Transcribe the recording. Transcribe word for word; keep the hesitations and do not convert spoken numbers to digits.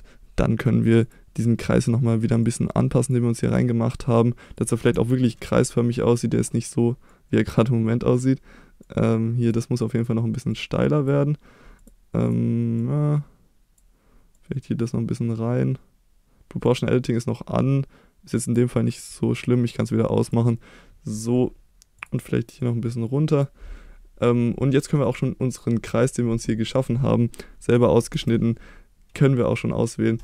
dann können wir diesen Kreis nochmal wieder ein bisschen anpassen, den wir uns hier reingemacht haben, dass er vielleicht auch wirklich kreisförmig aussieht, der ist nicht so, wie er gerade im Moment aussieht. Ähm, hier, das muss auf jeden Fall noch ein bisschen steiler werden. Ähm, ja, vielleicht hier das noch ein bisschen rein. Proportion Editing ist noch an, ist jetzt in dem Fall nicht so schlimm, ich kann es wieder ausmachen. So, und vielleicht hier noch ein bisschen runter. Ähm, und jetzt können wir auch schon unseren Kreis, den wir uns hier geschaffen haben, selber ausgeschnitten, können wir auch schon auswählen.